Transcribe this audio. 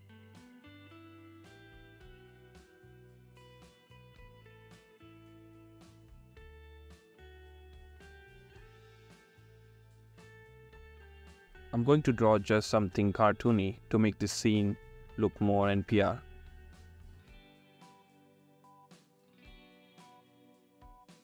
I'm going to draw just something cartoony to make this scene look more NPR.